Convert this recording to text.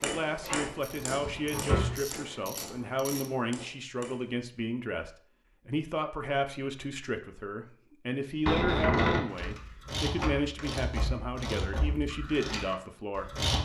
At last he reflected how she had just stripped herself, and how in the morning she struggled against being dressed, and he thought perhaps he was too strict with her, and if he let her have her own way, they could manage to be happy somehow together, even if she did eat off the floor.